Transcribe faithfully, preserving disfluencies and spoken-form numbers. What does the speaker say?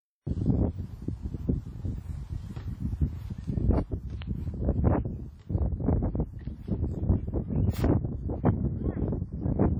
(no speech)